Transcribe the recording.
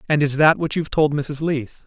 And is that what you've told Mrs. Leith?